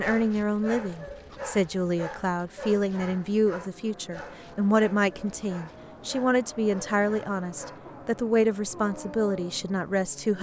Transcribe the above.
earning their own living," said Julia Cloud, feeling that in view of the future and what it might contain, she wanted to be entirely honest, that the weight of responsibility should not rest too